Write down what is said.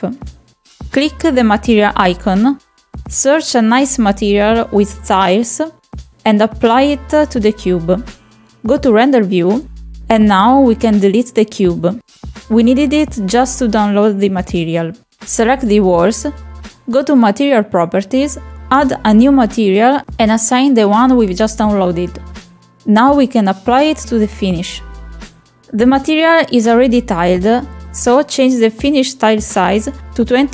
Click the material icon, search a nice material with tiles and apply it to the cube. Go to Render View, and now we can delete the cube. We needed it just to download the material. Select the walls, go to Material Properties, add a new material and assign the one we've just downloaded. Now we can apply it to the finish. The material is already tiled, so change the finish tile size to 20